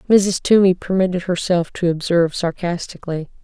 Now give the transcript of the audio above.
Mrs. Toomey permitted herself to observe sarcastically.